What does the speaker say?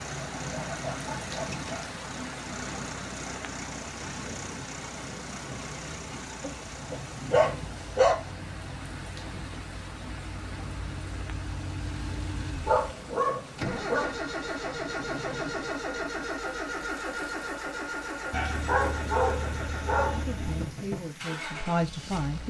We were surprised to find